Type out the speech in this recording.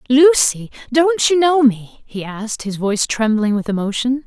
"Lucy, don't you know me?" he asked, his voice trembling with emotion.